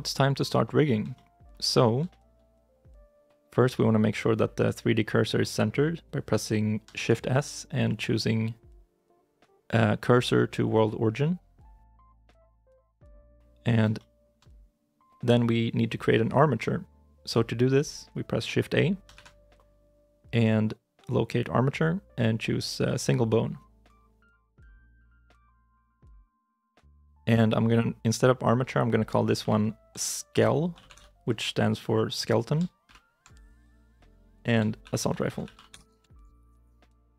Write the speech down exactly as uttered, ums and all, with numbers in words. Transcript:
it's time to start rigging. So first we want to make sure that the three D cursor is centered by pressing Shift S and choosing uh, cursor to world origin. And then we need to create an armature. So to do this, we press Shift A and locate armature and choose uh, single bone. And I'm gonna, instead of armature, I'm gonna call this one Skell, which stands for skeleton, and assault rifle.